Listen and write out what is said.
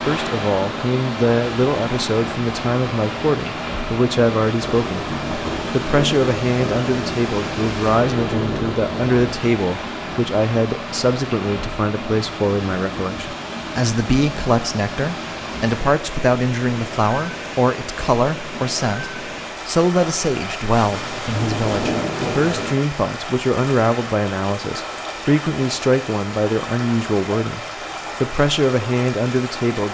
First of all came the little episode from the time of my courting, of which I have already spoken. The pressure of a hand under the table gave rise in a dream to the under the table, which I had subsequently to find a place for in my recollection. As the bee collects nectar, and departs without injuring the flower, or its color, or scent, so let a sage dwell in his village. First dream thoughts, which are unraveled by analysis, frequently strike one by their unusual wording. The pressure of a hand under the table